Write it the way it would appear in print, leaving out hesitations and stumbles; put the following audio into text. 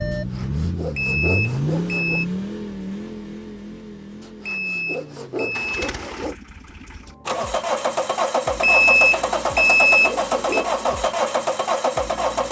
(no speech)